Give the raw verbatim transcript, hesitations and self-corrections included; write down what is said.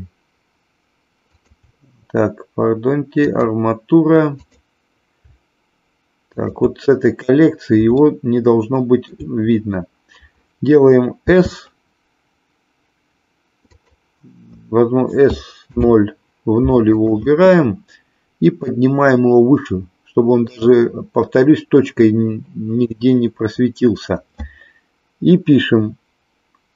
Так, пардоньте, арматура. Так, вот с этой коллекции его не должно быть видно. Делаем S. Возьмем эс ноль, в ноль его убираем и поднимаем его выше, чтобы он даже, повторюсь, точкой нигде не просветился. И пишем